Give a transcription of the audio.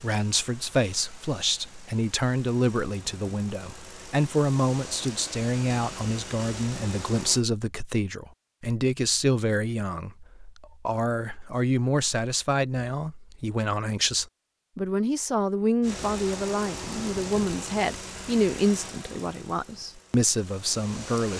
Ransford's face flushed, and he turned deliberately to the window, and for a moment stood staring out on his garden and the glimpses of the cathedral. "And Dick is still very young. Are you more satisfied now?" he went on anxiously. But when he saw the winged body of a lion with a woman's head, he knew instantly what it was. Missive of some girlish